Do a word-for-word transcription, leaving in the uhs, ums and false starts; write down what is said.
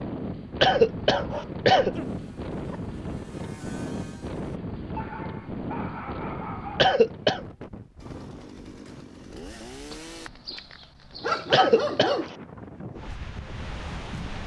(no speech)